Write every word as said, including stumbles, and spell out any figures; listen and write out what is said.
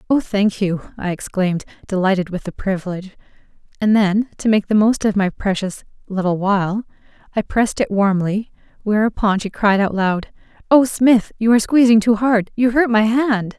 "Oh, thank you," I exclaimed, delighted with the privilege. And then, to make the most of my precious little while, I pressed it warmly, whereupon she cried out loud, "Oh, Smith, you are squeezing too hard. You hurt my hand."